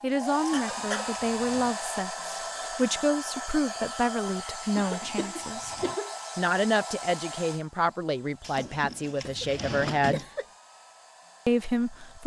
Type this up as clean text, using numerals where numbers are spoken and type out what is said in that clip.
It is on record that they were lovesick, which goes to prove that Beverly took no chances. Not enough to educate him properly, replied Patsy with a shake of her head. Gave him